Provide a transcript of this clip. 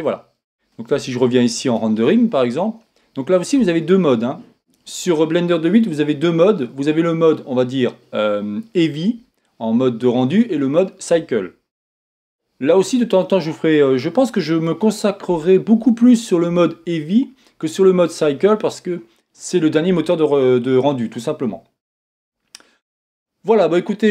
Voilà. Donc là, si je reviens ici en rendering, par exemple, donc là aussi, vous avez deux modes. Hein. Sur Blender 2.8, vous avez deux modes. Vous avez le mode, on va dire, Heavy, en mode de rendu, et le mode Cycle. Là aussi, de temps en temps, je pense que je me consacrerai beaucoup plus sur le mode Heavy que sur le mode Cycle, parce que c'est le dernier moteur de rendu, tout simplement. Voilà, bah écoutez,